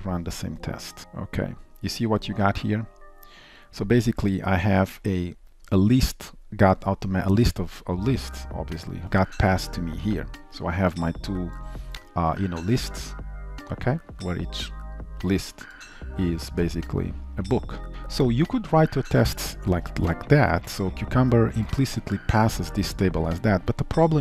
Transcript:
run the same test. Okay, you see what you got here? So basically I have a list got a list obviously got passed to me here. So I have my two lists, okay, where each list is basically a book. So you could write your tests like that. So Cucumber implicitly passes this table as that, but the problem